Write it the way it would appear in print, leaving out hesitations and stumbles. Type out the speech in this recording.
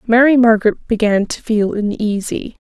Mary Margaret began to feel uneasy.